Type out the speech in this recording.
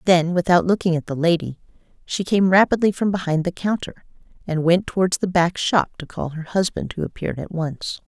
Then, without looking at the lady, she came rapidly from behind the counter and went towards the back shop to call her husband, who appeared at once.